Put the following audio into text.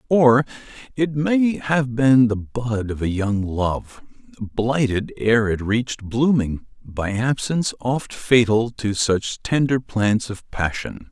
Or it may have been the bud of a young love, blighted ere it reached blooming, by absence oft fatal to such tender plants of passion.